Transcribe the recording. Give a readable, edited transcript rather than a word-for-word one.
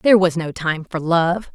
There was no time for love.